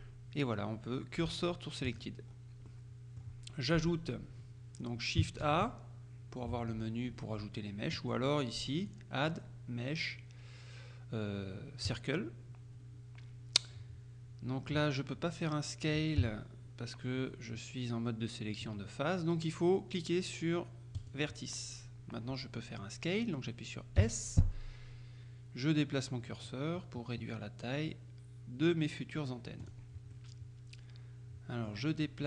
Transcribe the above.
Et voilà, on peut cursor to selected. J'ajoute donc Shift A pour avoir le menu pour ajouter les mèches, ou alors ici Add Mesh Circle. Donc là, je ne peux pas faire un scale parce que je suis en mode de sélection de phase, donc il faut cliquer sur vertice. Maintenant, je peux faire un scale, donc j'appuie sur S, je déplace mon curseur pour réduire la taille de mes futures antennes. Alors, je déplace